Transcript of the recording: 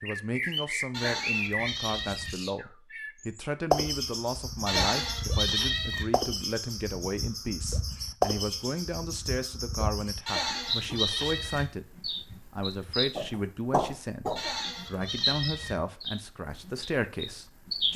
He was making off somewhere in yon car that's below. He threatened me with the loss of my life if I didn't agree to let him get away in peace. And he was going down the stairs to the car when it happened. But she was so excited. I was afraid she would do as she said, drag it down herself and scratch the staircase.